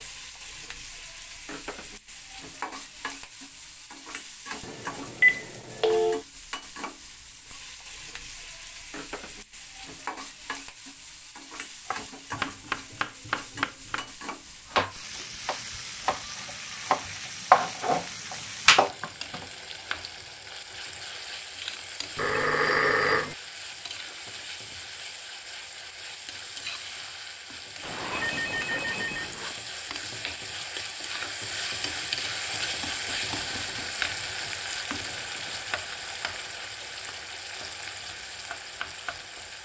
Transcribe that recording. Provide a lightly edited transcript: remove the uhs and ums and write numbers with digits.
(no speech)